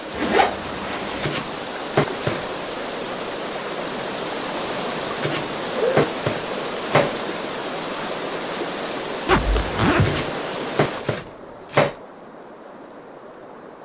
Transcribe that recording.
(no speech)